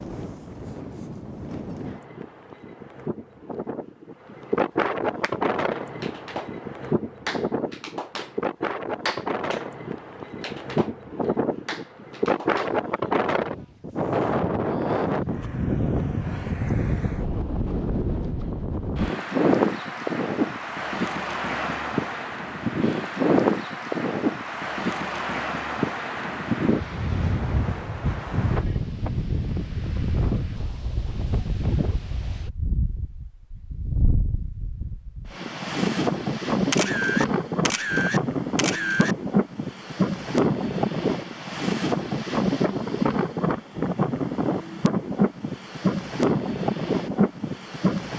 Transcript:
(no speech)